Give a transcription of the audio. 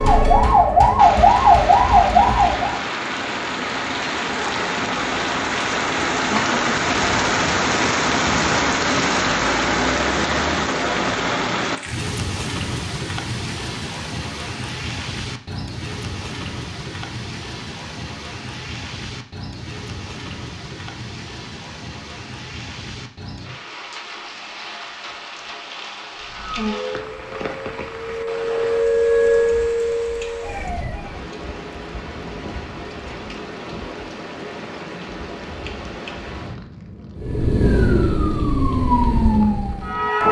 (no speech)